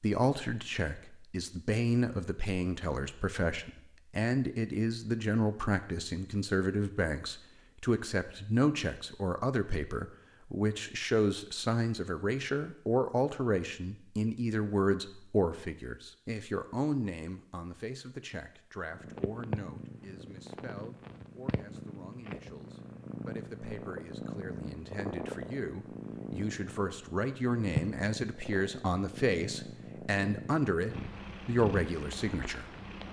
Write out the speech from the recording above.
The altered check is the bane of the paying teller's profession, and it is the general practice in conservative banks to accept no checks or other paper which shows signs of erasure or alteration in either words or figures. If your own name on the face of the check, draft, or note is misspelled or has the wrong initials, but if the paper is clearly intended for you, you should first write your name as it appears on the face and under it, your regular signature.